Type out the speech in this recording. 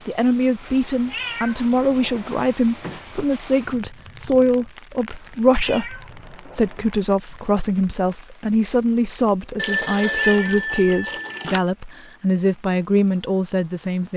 The enemy is beaten, and tomorrow we shall drive him from the sacred soil of Russia," said Kutuzov, crossing himself, and he suddenly sobbed as his eyes filled with tears. Gallop, and as if by agreement all said the same thing.